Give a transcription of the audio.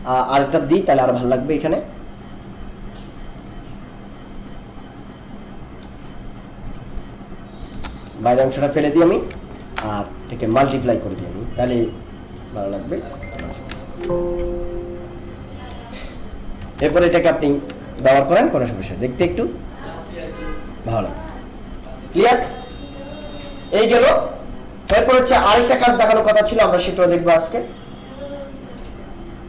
আরেকটা দিই তাহলে আরো ভালো লাগবে। এখানে বাইরের অংশটা ফেলে দিই আমি, আর এটাকে মাল্টিপ্লাই করে দিই আমি, তাহলে ভালো লাগবে। এরপর এটাকে আপনি ব্যবহার করেন, কোনো সমস্যা, দেখতে একটু ভালো লাগবে। ক্লিয়ার? এই গেল। এরপর হচ্ছে আরেকটা কাজ দেখানোর কথা ছিল, আমরা সেটাও দেখবো আজকে।